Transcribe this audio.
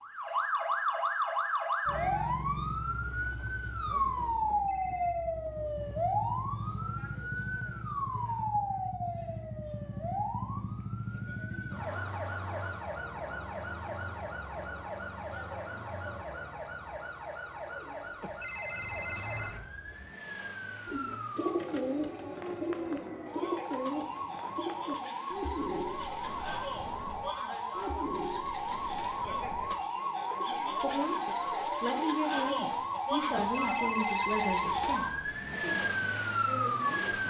Let me hear the name. You shall read James's letter yourself.